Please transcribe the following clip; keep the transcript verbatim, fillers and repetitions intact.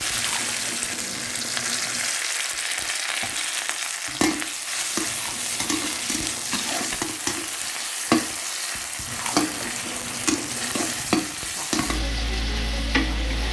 (no speech)